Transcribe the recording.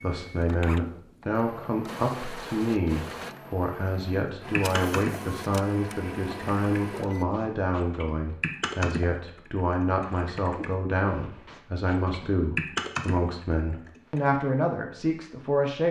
Thus may men now come up to me, for as yet do I await the signs that it is time for my down-going. As yet do I not myself go down, as I must do, amongst men. And after another seeks the forest shade.